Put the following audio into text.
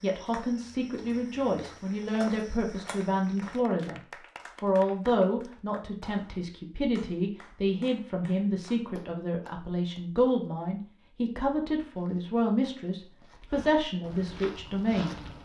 Yet Hawkins secretly rejoiced when he learned their purpose to abandon Florida, for although, not to tempt his cupidity, they hid from him the secret of their Appalachian gold mine, he coveted for his royal mistress possession of this rich domain.